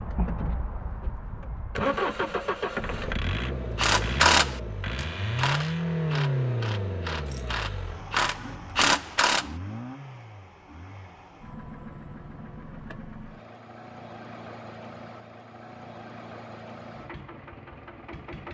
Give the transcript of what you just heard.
(no speech)